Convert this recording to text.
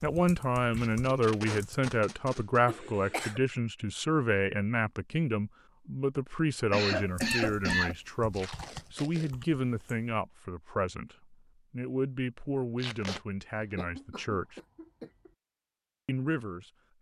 At one time and another we had sent out topographical expeditions to survey and map the kingdom, but the priests had always interfered and raised trouble, so we had given the thing up for the present. It would be poor wisdom to antagonize the church. In rivers,